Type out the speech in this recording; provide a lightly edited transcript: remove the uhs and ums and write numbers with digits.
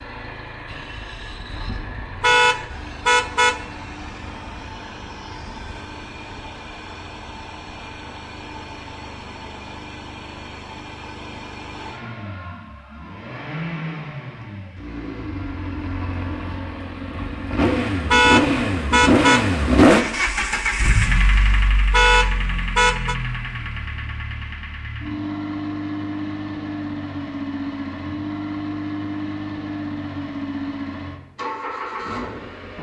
(no speech)